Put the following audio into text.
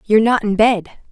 You're not in bed.